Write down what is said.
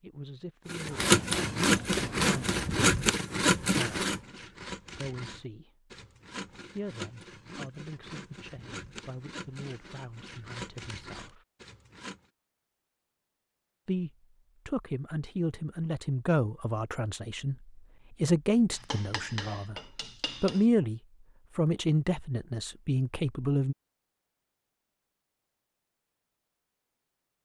It was as if the Lord go and see. Here then are the links of the chain by which the Lord found and united himself. The took him and healed him and let him go of our translation is against the notion rather, but merely from its indefiniteness being capable of